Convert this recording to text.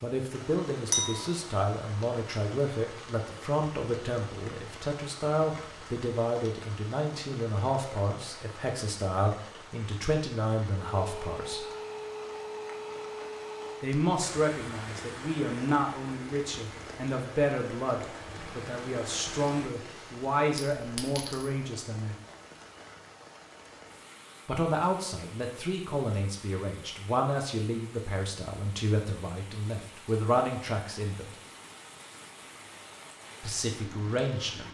But if the building is to be systyle and monotriglyphic, let the front of the temple, if tetrastyle, be divided into 19.5 parts, if hexastyle, into 29.5 parts. They must recognize that we are not only richer and of better blood, but that we are stronger, wiser, and more courageous than them. But on the outside, let 3 colonnades be arranged, 1 as you leave the peristyle and 2 at the right and left, with running tracks in them. Specific arrangement